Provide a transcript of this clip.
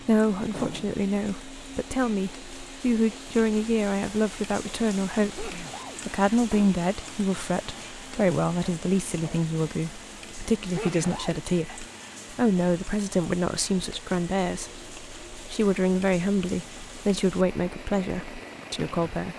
No, unfortunately no. But tell me, you who during a year I have loved without return or hope. The Cardinal being dead, you will fret. Very well, that is the least silly thing you will do, particularly if he does not shed a tear. Oh no, the President would not assume such grand airs. She would ring very humbly, then she would wait my good pleasure. She would call back.